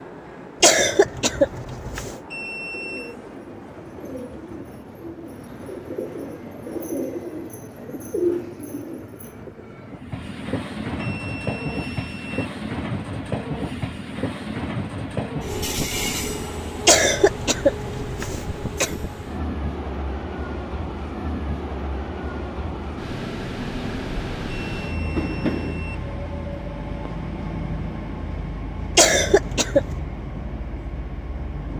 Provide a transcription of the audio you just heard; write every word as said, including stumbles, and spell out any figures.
(no speech)